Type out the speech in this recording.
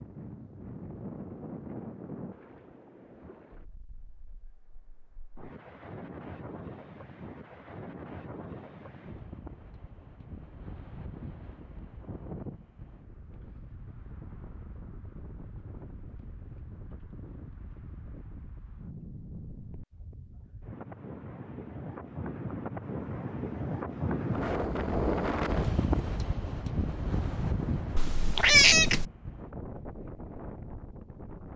(no speech)